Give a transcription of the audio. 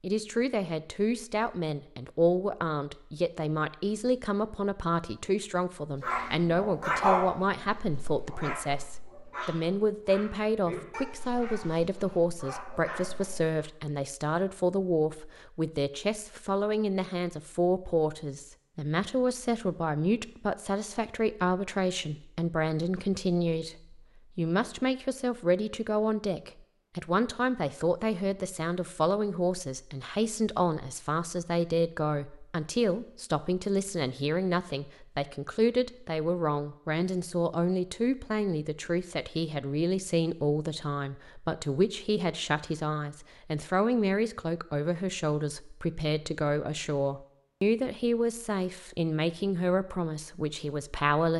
It is true they had 2 stout men, and all were armed, yet they might easily come upon a party too strong for them, and no one could tell what might happen, thought the princess. The men were then paid off, quick sail was made of the horses, breakfast was served, and they started for the wharf, with their chests following in the hands of 4 porters. The matter was settled by mute but satisfactory arbitration, and Brandon continued, "You must make yourself ready to go on deck." At one time they thought they heard the sound of following horses, and hastened on as fast as they dared go, until, stopping to listen and hearing nothing, they concluded they were wrong. Brandon saw only too plainly the truth that he had really seen all the time, but to which he had shut his eyes, and throwing Mary's cloak over her shoulders, prepared to go ashore. He knew that he was safe in making her a promise which he was powerless